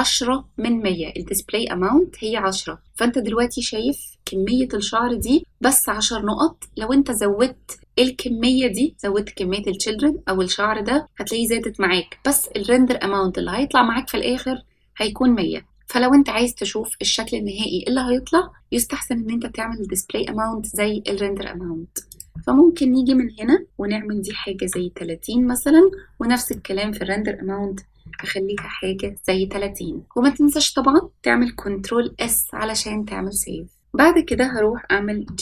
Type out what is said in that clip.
10%. الديسبلاي اماونت هي 10، فانت دلوقتي شايف كمية الشعر دي بس 10 نقط. لو انت زودت الكمية دي، زودت كمية الشيلدرن او الشعر ده، هتلاقيه زادت معاك، بس الريندر اماونت اللي هيطلع معاك في الاخر هيكون 100. فلو انت عايز تشوف الشكل النهائي اللي هيطلع، يستحسن ان انت تعمل الديسبلاي اماونت زي الريندر اماونت. فممكن نيجي من هنا ونعمل دي حاجة زي 30 مثلا، ونفس الكلام في الريندر اماونت اخليها حاجة زي 30. وما تنساش طبعا تعمل كنترول اس علشان تعمل سيف. بعد كده هروح اعمل